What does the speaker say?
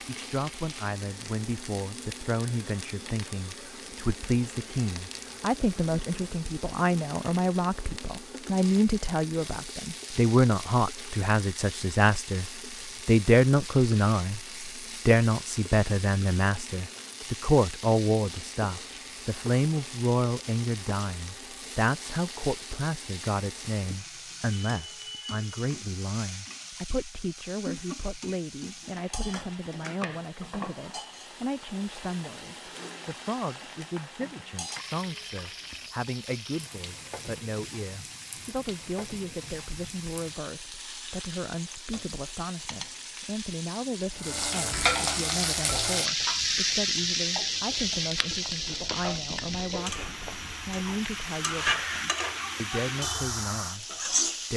Each dropped one eyelid when before the throne he ventured thinking 'twould please the king. I think the most interesting people I know are my rock people, and I mean to tell you about them. They were not hot to hazard such disaster. They dared not close an eye, dare not see better than their master. The court all wore the stuff, the flame of royal anger dying. That's how court plaster got its name, unless I'm greatly lying. I put teacher where he put lady, and I put in something of my own when I could think of it, and I changed some words. The frog is a diligent songster, having a good voice but no ear. She felt as guilty as if their positions were reversed, but to her unspeakable astonishment, Anthony not only lifted his head, which he had never done before, but said easily, I think the most interesting people I know are my rock people, and I mean to tell you about them. They dared not close an eye.